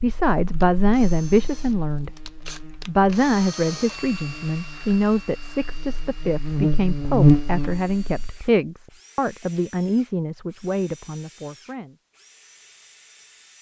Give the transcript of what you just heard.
Besides, Bazin is ambitious and learned. Bazin has read history, gentlemen. He knows that Sixtus V became Pope after having kept pigs. Part of the uneasiness which weighed upon the four friends.